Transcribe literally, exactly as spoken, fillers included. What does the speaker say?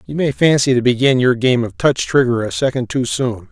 You may fancy to begin your game of touch trigger a second too soon.